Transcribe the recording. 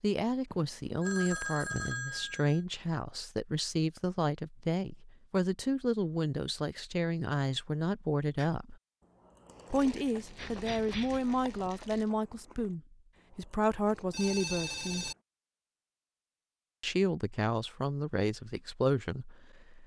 The attic was the only apartment in this strange house that received the light of day, for the two little windows like staring eyes were not boarded up. Point is that there is more in my glass than in Michael's spoon. His proud heart was nearly bursting. Shield the cows from the rays of the explosion.